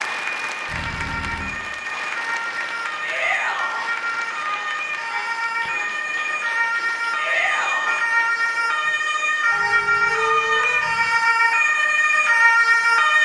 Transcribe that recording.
(no speech)